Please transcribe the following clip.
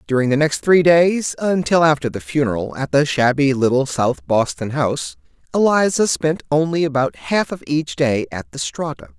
During the next 3 days, until after the funeral at the shabby little South Boston house, Eliza spent only about half of each day at the Strata.